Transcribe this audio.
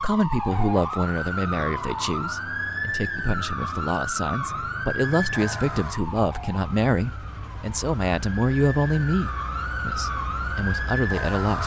Common people who love one another may marry if they choose, and take the punishment which the law assigns, but illustrious victims who love cannot marry, and so, my Atam or, you have only me." Miss M was utterly at a loss